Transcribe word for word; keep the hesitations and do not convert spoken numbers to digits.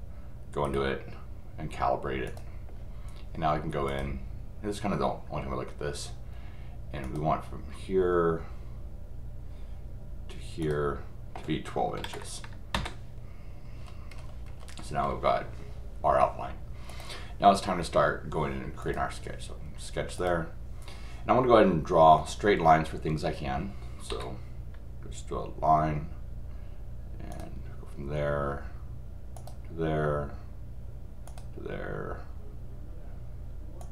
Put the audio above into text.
go into it and calibrate it. And now I can go in, this is kind of the only time I look at this, and we want from here to here to be twelve inches. So now we've got our outline. Now it's time to start going in and creating our sketch. So sketch there. And I want to go ahead and draw straight lines for things I can. So just draw a line and go from there to there to there